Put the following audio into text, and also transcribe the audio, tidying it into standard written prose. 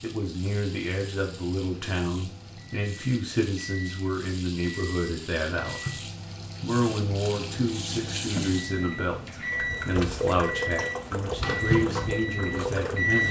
It was near the edge of the little town, and few citizens were in the neighborhood at that hour. Merlin wore 2 6-shooters and a belt, and a slouch hat, in which the greatest danger was apprehended.